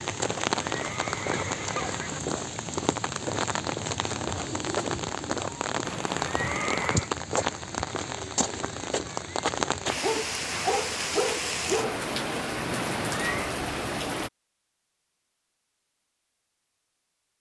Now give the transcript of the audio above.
(no speech)